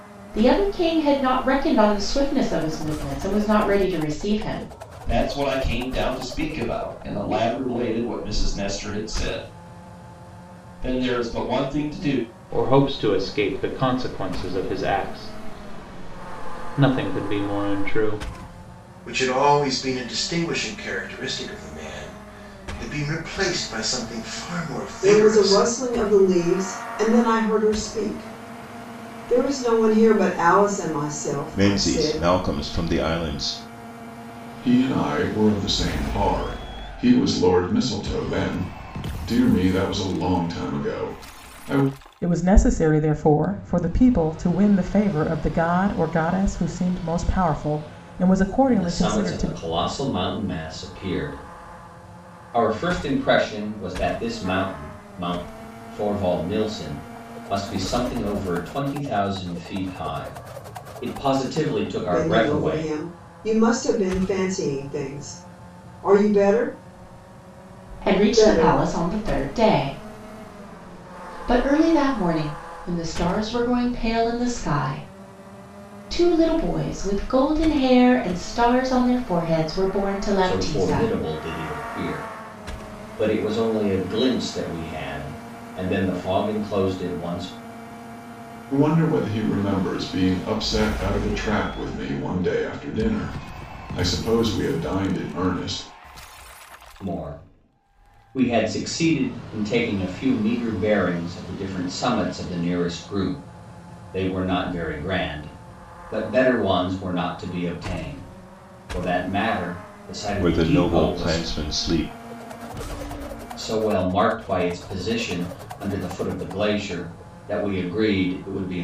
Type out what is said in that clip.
The young king had not reckoned on the swiftness of his movements and was not ready to receive him. That's what I came down to speak about, and the lad related what Mrs. Nestor had said. Then there is but one thing to do, or hopes to escape the consequences of his acts. Nothing could be more untrue. Which had always been a distinguishing characteristic of the man, had been replaced by something far more vigorous. There was a rustling of the leaves, and then I heard her speak. There is no one here but Alice and myself. Menzies, Malcolm is from the islands. He and I were of the same par. He was Lord Mistletoe then. Dear me, that was a long time ago. It was necessary, therefore, for the people to win the favor of the god or goddess who seemed most powerful, and was accordingly considered to... The colossal mountain mass appeared. Our first impression was that this mountain, Mount Thorvald Nilsen, must be something over 20,000 feet high. It positively took our breath away. You must have been fancying things. Are you better? Had reached the palace on the third day. But early that morning, when the stars were growing pale in the sky, 2 little boys with golden hair and stars on their foreheads were born to Laptitza. So formidable did it appear. But it was only a glimpse that we had, and then the fog enclosed it once. I wonder whether he remembers being upset out of a trap with me one day after dinner. I suppose we had dined in earnest. More. We had succeeded in taking a few meager bearings of the different summits of the nearest group. They were not very grand, but better ones were not to be obtained. For that matter, the site of where the noble clansmen sleep, so well marked by its position under the foot of the glacier, that we agreed it would be